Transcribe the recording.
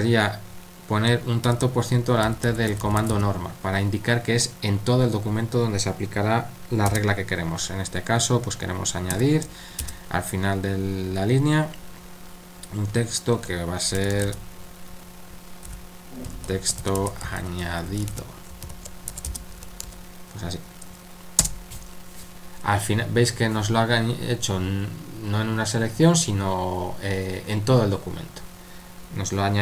Sería poner un tanto por ciento delante del comando norma para indicar que es en todo el documento donde se aplicará la regla que queremos. En este caso pues queremos añadir al final de la línea un texto que va a ser texto añadido, pues así. Al final veis que nos lo hagan hecho no en una selección sino en todo el documento, nos lo añade